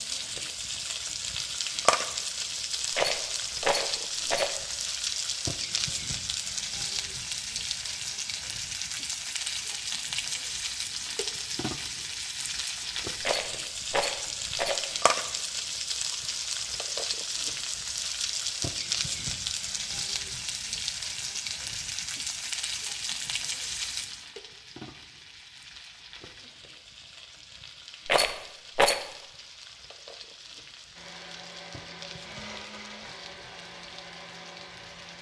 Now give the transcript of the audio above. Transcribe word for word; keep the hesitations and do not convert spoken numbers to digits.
(no speech)